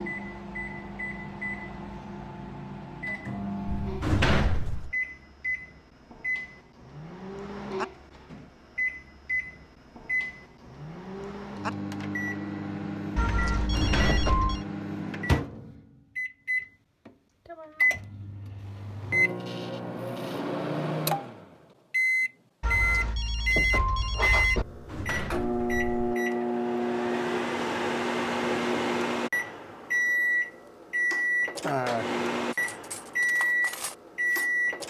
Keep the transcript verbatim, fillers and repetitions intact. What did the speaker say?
Uh,